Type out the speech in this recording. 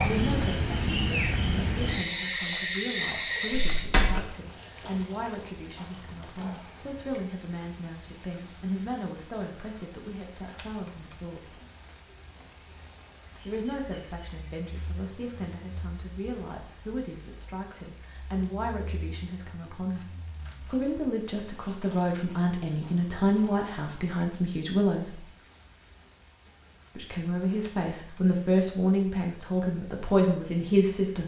There's no such thing. Instead, has come to realize who it is that fights him and why retribution has come upon him. So thrilling had the man's narrative been, and his manner was so impressive that we had sat silent in thought. There is no satisfaction in vengeance unless the offender has time to realise who it is that strikes him and why retribution has come upon him. Clorinda lived just across the road from Aunt Emmy in a tiny white house behind some huge willows, which came over his face when the first warning pangs told him that the poison was in his system.